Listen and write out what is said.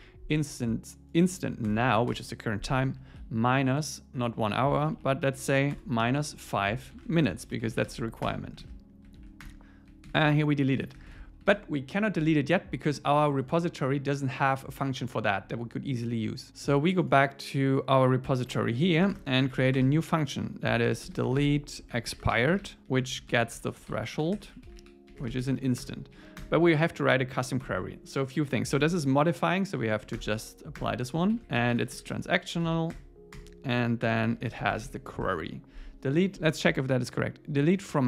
instant now, which is the current time, minus not 1 hour, but let's say minus 5 minutes, because that's the requirement. And here we delete it. But we cannot delete it yet because our repository doesn't have a function for that we could easily use. So we go back to our repository here and create a new function that is delete expired, which gets the threshold, which is an instant. But we have to write a custom query. So a few things. So this is modifying, so we have to just apply this one, and it's transactional, and then it has the query. Delete, let's check if that is correct. Delete from